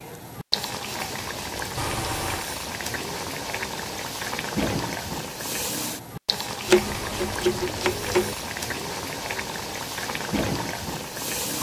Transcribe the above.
(no speech)